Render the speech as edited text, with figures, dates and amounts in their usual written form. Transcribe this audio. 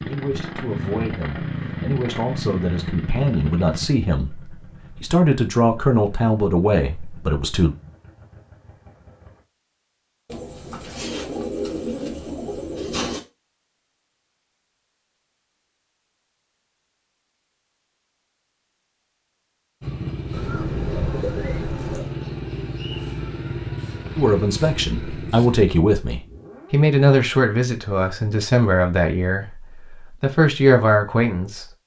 He wished to avoid him, and he wished also that his companion would not see him. He started to draw Colonel Talbot away, but it was too late. Tour of inspection. I will take you with me. He made another short visit to us in December of that year, the first year of our acquaintance.